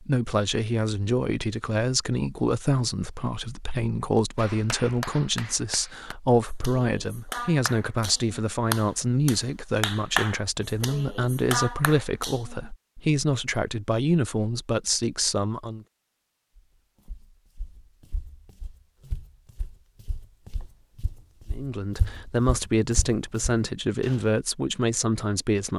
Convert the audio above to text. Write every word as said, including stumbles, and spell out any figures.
No pleasure he has enjoyed, he declares, can equal a thousandth part of the pain caused by the internal consciousness of pariahdom. He has no capacity for the fine arts and music, though much interested in them, and is a prolific author. He is not attracted by uniforms, but seeks some un- In England, there must be a distinct percentage of inverts, which may sometimes be as much